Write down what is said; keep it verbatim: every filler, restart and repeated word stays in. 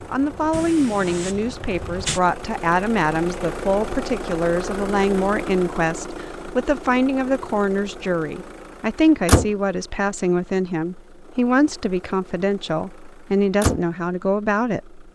On the following morning, the newspapers brought to Adam Adams the full particulars of the Langmore inquest, with the finding of the coroner's jury. I think I see what is passing within him. He wants to be confidential, and he doesn't know how to go about it.